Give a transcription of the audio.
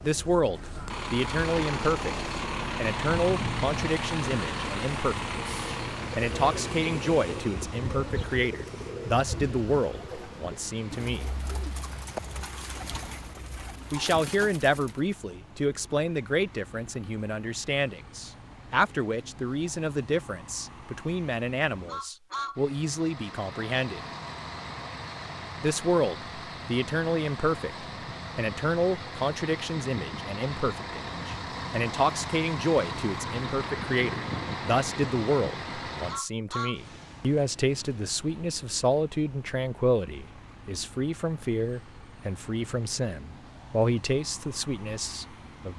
This world, the eternally imperfect, an eternal contradictions image of imperfectness, an intoxicating joy to its imperfect creator. Thus did the world once seem to me. We shall here endeavor briefly to explain the great difference in human understandings, after which the reason of the difference between men and animals will easily be comprehended. This world, the eternally imperfect, an eternal contradictions image and imperfect image, an intoxicating joy to its imperfect creator. Thus did the world once seem to me. He who has tasted the sweetness of solitude and tranquility is free from fear and free from sin, while he tastes the sweetness of